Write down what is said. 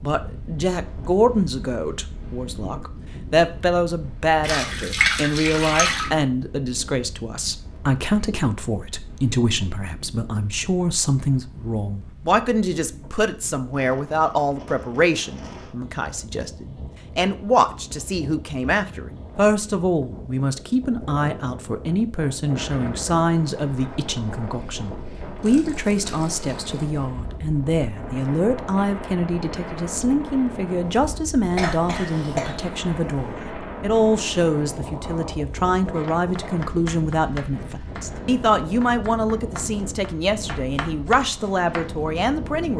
But Jack Gordon's goat, Worslock, that fellow's a bad actor in real life and a disgrace to us. I can't account for it. Intuition, perhaps, but I'm sure something's wrong. Why couldn't you just put it somewhere without all the preparation? Mackay suggested. And watch to see who came after it. First of all, we must keep an eye out for any person showing signs of the itching concoction. We retraced our steps to the yard, and there the alert eye of Kennedy detected a slinking figure just as a man darted into the protection of a doorway. It all shows the futility of trying to arrive at a conclusion without definite facts. He thought you might want to look at the scenes taken yesterday, and he rushed the laboratory and the printing room.